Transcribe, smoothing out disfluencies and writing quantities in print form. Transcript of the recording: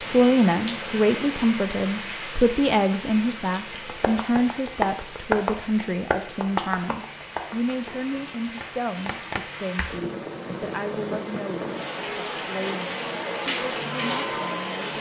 Florina, greatly comforted, put the eggs in her sack and turned her steps toward the country of King Charming. "You may turn me into stone," exclaimed she, "but I will love no one, but slay me." But she did not turn, nor